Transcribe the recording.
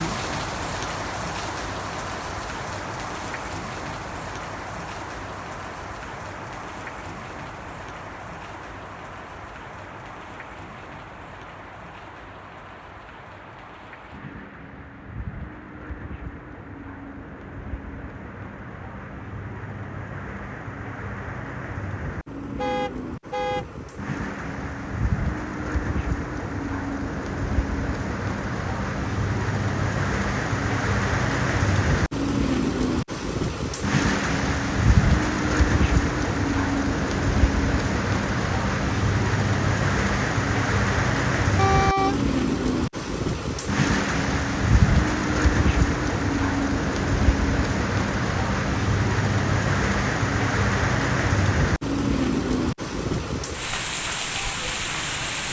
(no speech)